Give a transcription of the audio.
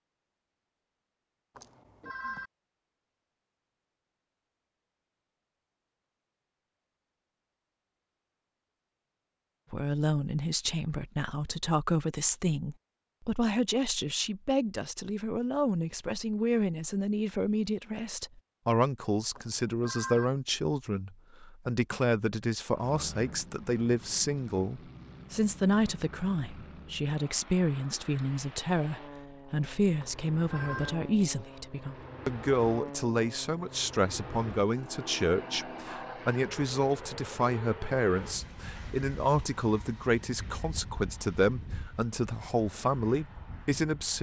Were alone in his chamber now to talk over this thing, but by her gestures she begged us to leave her alone, expressing weariness and the need for immediate rest. Our uncles consider us as their own children, and declare that it is for our sakes that they live single. Since the night of the crime, she had experienced feelings of terror, and fears came over her that are easily to be gone. A girl to lay so much stress upon going to church, and yet resolved to defy her parents in an article of the greatest consequence to them and to the whole family, is an absurd